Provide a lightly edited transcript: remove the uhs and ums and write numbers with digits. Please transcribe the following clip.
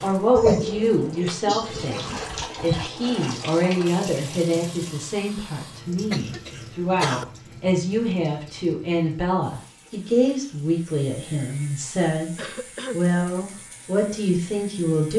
Or what would you yourself think if he or any other had acted the same part to me throughout as you have to Annabella? He gazed weakly at him and said, well, what do you think you will do?